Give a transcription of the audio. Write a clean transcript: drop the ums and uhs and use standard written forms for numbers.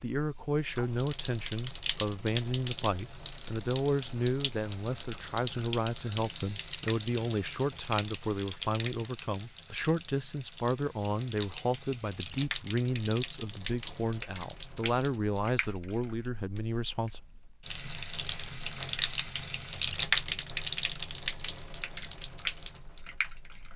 The Iroquois showed no intention of abandoning the fight, and the Delawares knew that unless their tribesmen arrived to help them, it would be only a short time before they were finally overcome. A short distance farther on, they were halted by the deep, ringing notes of the big horned owl. The latter realized that a war leader had many responsibilities.